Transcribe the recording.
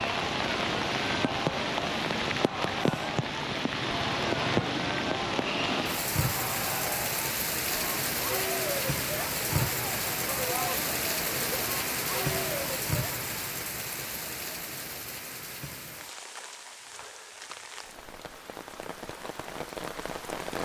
(no speech)